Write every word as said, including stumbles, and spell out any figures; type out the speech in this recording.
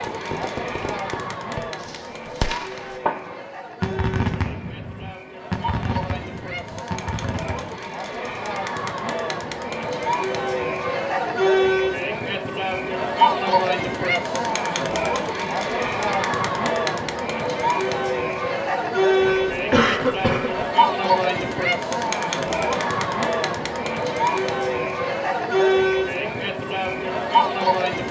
(no speech)